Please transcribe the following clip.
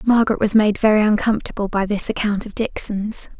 Margaret was made very uncomfortable by this account of Dixon's.